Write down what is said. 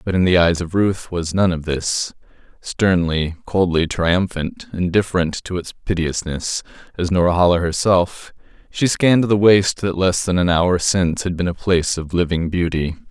But in the eyes of Ruth was none of this. Sternly, coldly triumphant, indifferent to its piteousness, as Norhala herself, she scanned the waste that less than an hour since had been a place of living beauty.